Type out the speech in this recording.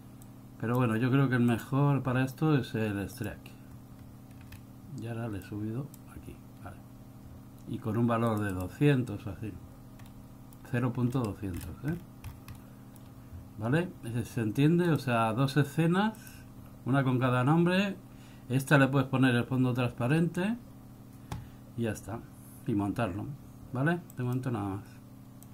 Pero bueno, yo creo que el mejor para esto es el Streak. Y ahora le he subido aquí, vale. Y con un valor de 200 así. 0.200, ¿vale? ¿Se entiende? O sea, 2 escenas, una con cada nombre. Esta le puedes poner el fondo transparente y ya está. Y montarlo, ¿vale? De momento nada más.